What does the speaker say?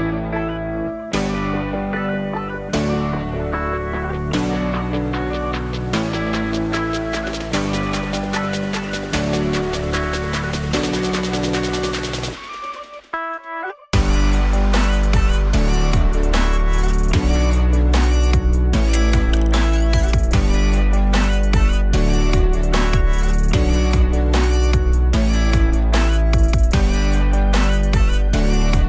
(no speech)